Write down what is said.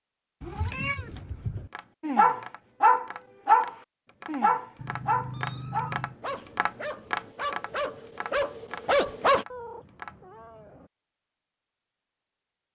(no speech)